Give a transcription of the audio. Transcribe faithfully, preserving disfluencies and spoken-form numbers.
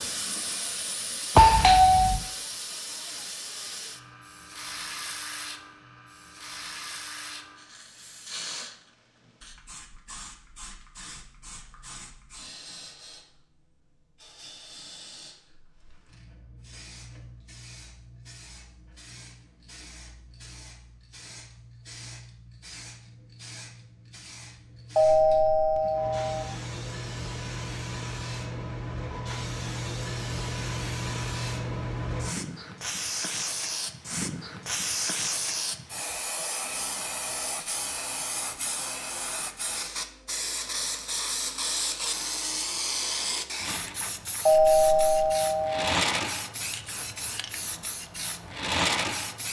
(no speech)